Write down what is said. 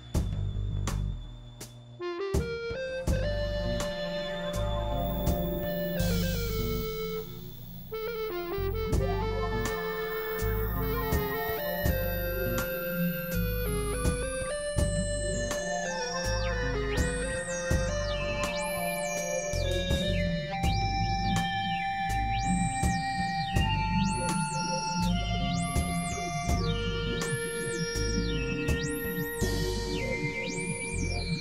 (no speech)